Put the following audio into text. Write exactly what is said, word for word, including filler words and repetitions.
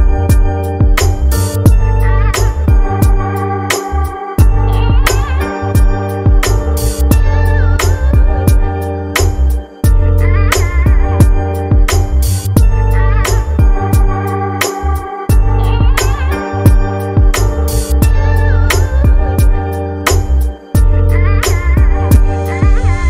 (no speech)